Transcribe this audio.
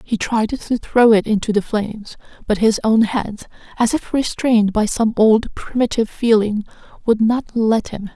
He tried to throw it into the flames, but his own hands, as if restrained by some old primitive feeling, would not let him.